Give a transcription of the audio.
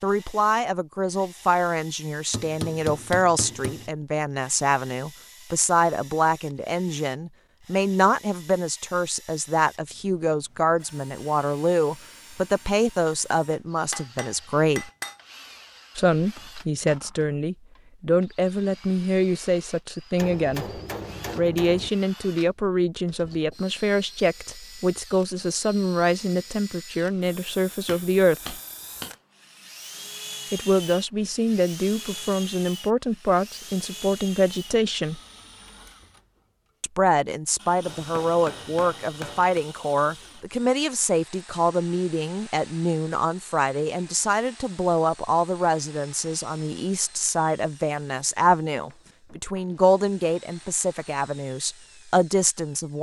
The reply of a grizzled fire engineer standing at O'Farrell Street and Van Ness Avenue, beside a blackened engine, may not have been as terse as that of Hugo's guardsman at Waterloo, but the pathos of it must have been as great. "Son," he said sternly, "don't ever let me hear you say such a thing again. Radiation into the upper regions of the atmosphere is checked, which causes a sudden rise in the temperature near the surface of the Earth. It will thus be seen that dew performs an important part in supporting vegetation." Spread in spite of the heroic work of the Fighting Corps, the Committee of Safety called a meeting at noon on Friday and decided to blow up all the residences on the east side of Van Ness Avenue, between Golden Gate and Pacific Avenues, a distance of